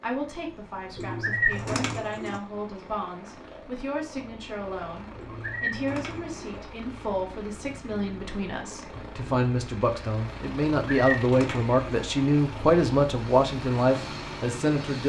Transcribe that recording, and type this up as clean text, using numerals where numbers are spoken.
I will take the 5 scraps of paper that I now hold as bonds, with your signature alone, and here is a receipt in full for the $6 million between us. To find Mr. Buckstone, it may not be out of the way to remark that she knew quite as much of Washington life as Senator